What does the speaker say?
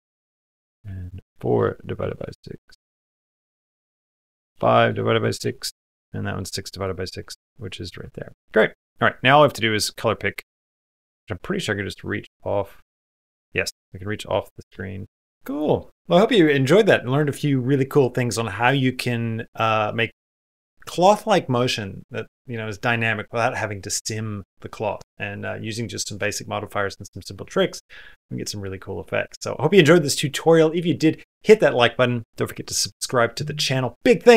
And 4 divided by 6. 5 divided by 6. And that one's 6 divided by 6, which is right there. Great. All right, now all I have to do is color pick. I'm pretty sure I can just reach off. Yes, I can reach off the screen. Cool. Well, I hope you enjoyed that and learned a few really cool things on how you can make cloth-like motion that is dynamic without having to sim the cloth, and using just some basic modifiers and some simple tricks, we get some really cool effects. So I hope you enjoyed this tutorial. If you did, hit that like button. Don't forget to subscribe to the channel. Big thanks.